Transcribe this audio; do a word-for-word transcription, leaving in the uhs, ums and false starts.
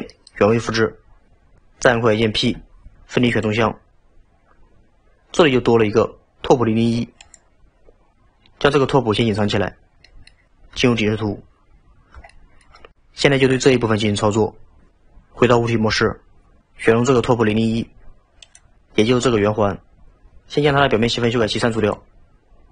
原位复制，再按快键 P， 分离选动项，这里就多了一个拓扑零零一，将这个拓扑先隐藏起来，进入底视图。现在就对这一部分进行操作，回到物体模式，选用这个拓扑零零一，也就是这个圆环，先将它的表面细分修改其删除掉。